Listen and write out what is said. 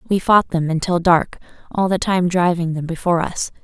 We fought them until dark, all the time driving them before us.